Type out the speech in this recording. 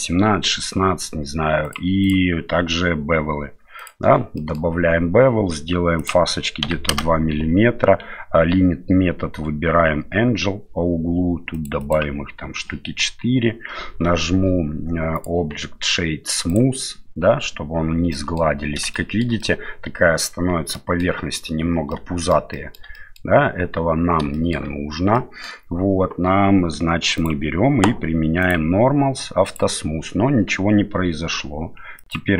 17, 16, не знаю. И также бевелы. Да? Добавляем бевел, сделаем фасочки где-то 2 мм. Лимит метод выбираем Angel по углу. Тут добавим их там штуки 4. Нажму Object Shade Smooth, да, чтобы они не сгладились. Как видите, такая становится поверхности немного пузатые. Да, этого нам не нужно. Вот, значит, мы берем и применяем Normals, Автосмус. Но ничего не произошло. Теперь